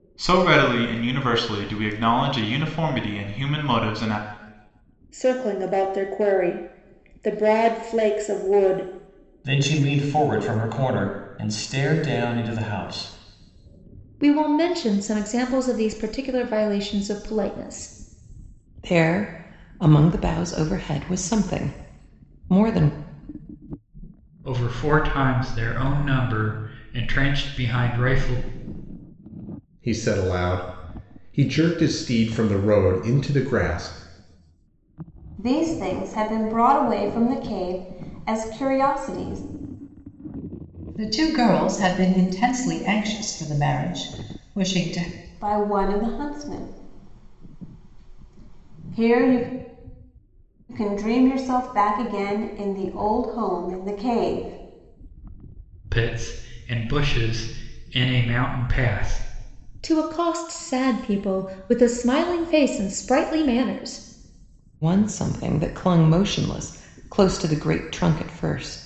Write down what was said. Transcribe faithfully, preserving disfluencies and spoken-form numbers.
So readily and universally do we acknowledge a uniformity in human motives and actions. Circling about their quarry, the broad flakes of wood. Then she leaned forward from her corner and stared down into the house. We will mention some examples of these particular violations of politeness. There, among the boughs overhead, was something. More than over four times their own number, entrenched behind rifle. He said aloud. He jerked his steed from the road into the grass. These things have been brought away from the cave as curiosities. The two girls had been intensely anxious for the marriage, wishing to by one of the huntsmen. Here you You can dream yourself back again in the old home in the cave. Pits and bushes in a mountain pass. To accost sad people with a smiling face and sprightly manners. One something that clung motionless, close to the great trunk at first.